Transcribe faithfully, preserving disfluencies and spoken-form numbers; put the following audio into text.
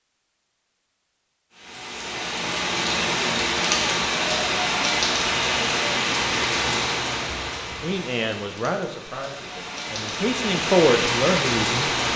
Queen Anne was rather surprised at this, and in hastening forward to learn the reason,